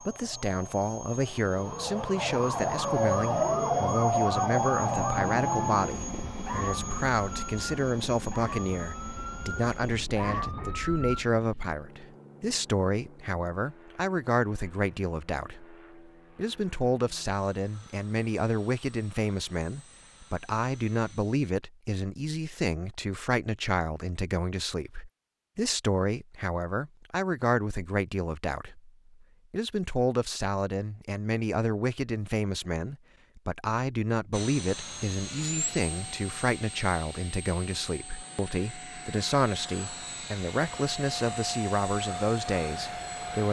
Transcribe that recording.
But this downfall of a hero simply shows that Esquemeling, although he was a member of the piratical body and was proud to consider himself a buccaneer, did not understand the true nature of a pirate. This story, however, I regard with a great deal of doubt. It has been told of Saladin and many other wicked and famous men, but I do not believe it is an easy thing to frighten a child into going to sleep. This story, however, I regard with a great deal of doubt. It has been told of Saladin and many other wicked and famous men, but I do not believe it is an easy thing to frighten a child into going to sleep. The dishonesty, and the recklessness of the sea robbers of those days